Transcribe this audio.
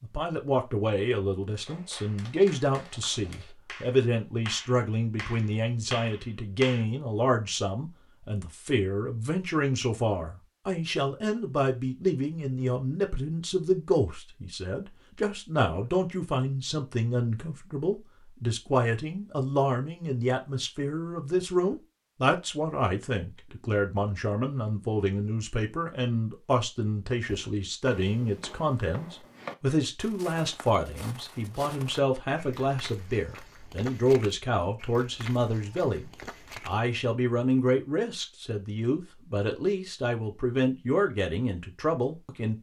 The pilot walked away a little distance and gazed out to sea, evidently struggling between the anxiety to gain a large sum and the fear of venturing so far. "I shall end by believing in the omnipotence of the ghost," he said. "Just now, don't you find something uncomfortable, disquieting, alarming in the atmosphere of this room?" "That's what I think," declared Moncharmin, unfolding a newspaper and ostentatiously studying its contents. With his 2 last farthings he bought himself half a glass of beer. Then he drove his cow towards his mother's village. "I shall be running great risks," said the youth, "but at least I will prevent your getting into trouble. In